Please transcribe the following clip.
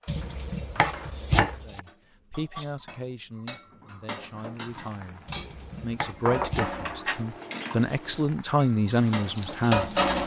day, peeping out occasionally and then shyly retiring, makes a great difference to an excellent time these animals must have.